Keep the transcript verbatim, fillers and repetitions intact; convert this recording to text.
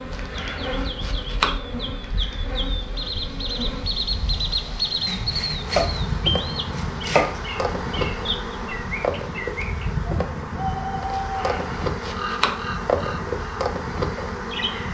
(no speech)